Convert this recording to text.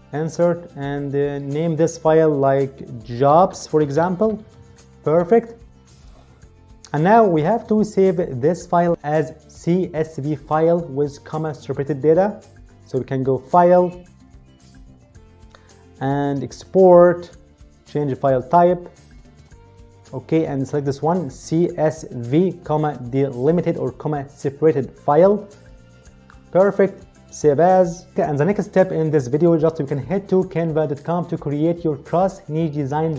insert and name this file like jobs, for example. Perfect. And now we have to save this file as CSV file with comma separated data. So we can go File and Export, change the file type. Okay, and select this one, CSV, comma delimited or comma separated file. Perfect. Save as. Okay, and the next step in this video, just you can head to canva.com to create your cross niche design